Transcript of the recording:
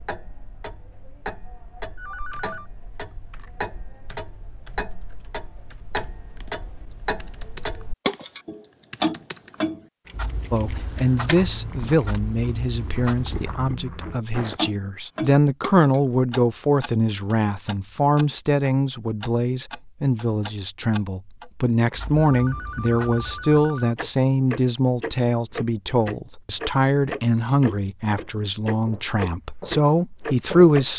And this villain made his appearance the object of his jeers. Then the colonel would go forth in his wrath, and farmsteadings would blaze and villages tremble. But next morning there was still that same dismal tale to be told. He was tired and hungry after his long tramp. So he threw his